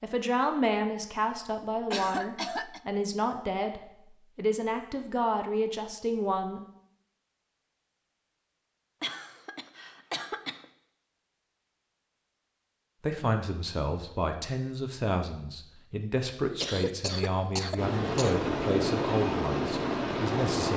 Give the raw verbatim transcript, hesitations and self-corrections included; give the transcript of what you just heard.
If a drowned man is cast up by the water, and is not dead, it is an act of God readjusting one. They find themselves by tens of thousands in desperate straits in the army of the unemployed in place of old ones, is necessary